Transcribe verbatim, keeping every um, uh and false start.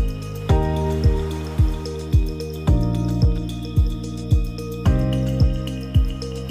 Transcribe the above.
(no speech)